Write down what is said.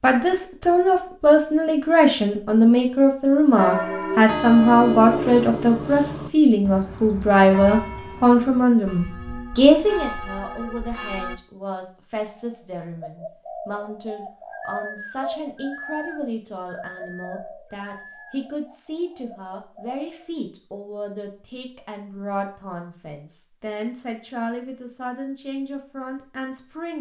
But this tone of personal aggression on the maker of the remark had somehow got rid of the oppressive feeling of crude driver contramundum. Gazing at her over the hedge was Festus Derriman, mounted on such an incredibly tall animal that he could see to her very feet over the thick and broad thorn fence. Then, said Charlie with a sudden change of front and spring